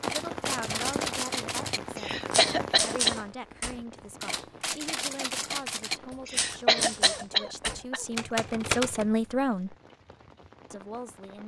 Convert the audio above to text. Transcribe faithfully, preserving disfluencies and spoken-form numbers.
Little crowd had already gathered about the excitement, everyone on deck hurrying to the spot, eager to learn the cause of the tumultuous joy and grief into which the two seemed to have been so suddenly thrown. Of Wolseley and